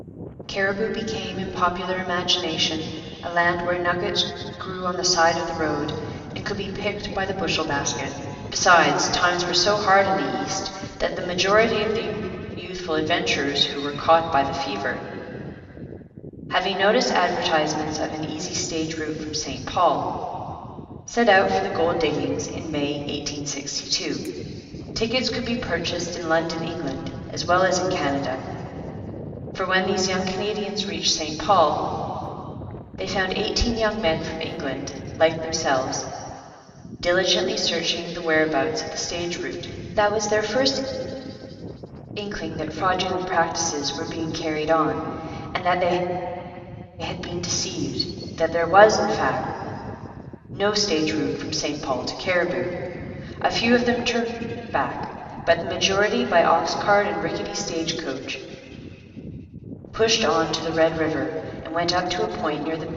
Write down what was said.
Caribou became in popular imagination a land where nuggets grew on the side of the road and could be picked by the bushel basket. Besides, times were so hard in the East that the majority of the youthful adventurers who were caught by the fever, having noticed advertisements of an easy stage route from St. Paul, set out for the gold diggings in May 1862. Tickets could be purchased in London, England, as well as in Canada. For when these young Canadians reached St. Paul, they found 18 young men from England, like themselves, diligently searching the whereabouts of the stage route. That was their first inkling that fraudulent practices were being carried on, and that they had been deceived, that there was, in fact, no stage route from St. Paul to Caribou. A few of them turned back, but the majority by ox cart and rickety stagecoach pushed on to the Red River and went up to a point near the